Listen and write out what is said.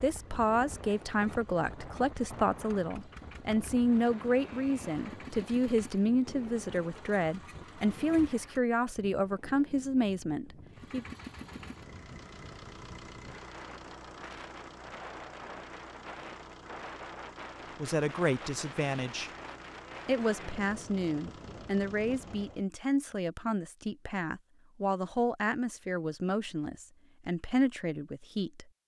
This pause gave time for Gluck to collect his thoughts a little, and seeing no great reason to view his diminutive visitor with dread, and feeling his curiosity overcome his amazement, he was at a great disadvantage. It was past noon, and the rays beat intensely upon the steep path, while the whole atmosphere was motionless and penetrated with heat.